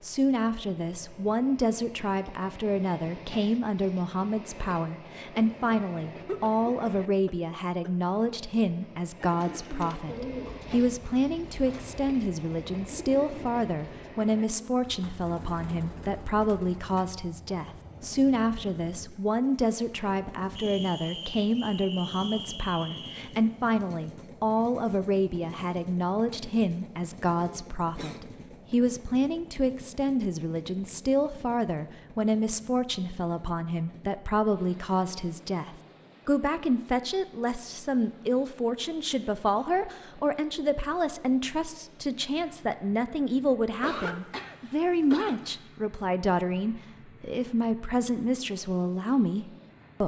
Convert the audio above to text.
Soon after this, one desert tribe after another came under Muhammad's power, and finally all of Arabia had acknowledged him as God's prophet. He was planning to extend his religion still farther when a misfortune fell upon him that probably caused his death. Soon after this, one desert tribe after another came under Muhammad's power, and finally all of Arabia had acknowledged him as God's prophet. He was planning to extend his religion still farther when a misfortune fell upon him that probably caused his death. Go back and fetch it, lest some ill fortune should befall her, or enter the palace and trust to chance that nothing evil would happen. Very much, replied Dotterine, if my present mistress will allow me.